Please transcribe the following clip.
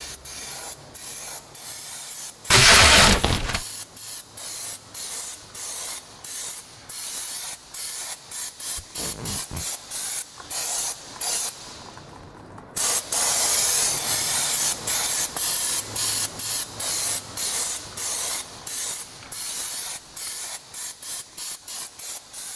(no speech)